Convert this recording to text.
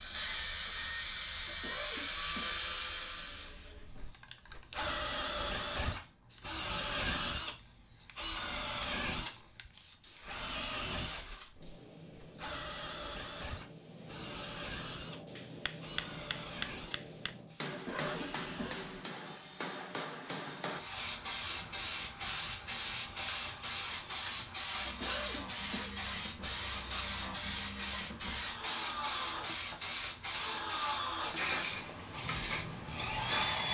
(no speech)